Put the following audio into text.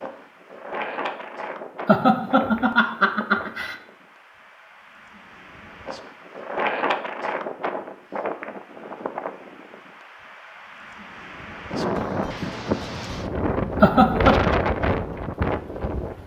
(no speech)